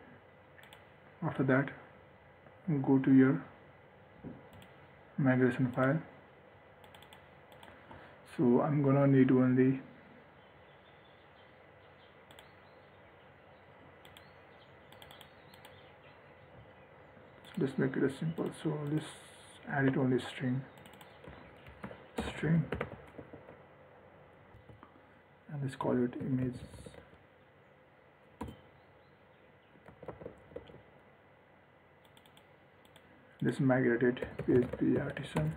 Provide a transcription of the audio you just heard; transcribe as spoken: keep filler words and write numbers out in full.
After that, go to your migration file. So I'm gonna need only let's make it as simple. So let's add it only string string and let's call it image. Let's migrate it P H P artisan.